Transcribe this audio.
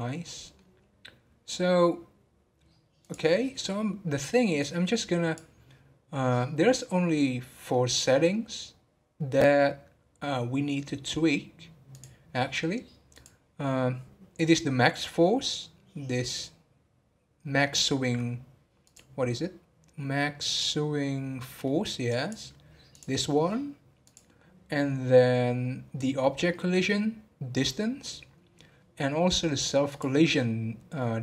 Nice. So, okay, so the thing is, I'm just gonna, there's only 4 settings that we need to tweak, actually. It is the max force, this max swing, what is it? Max swing force, yes, this one. And then the object collision distance, and also the self collision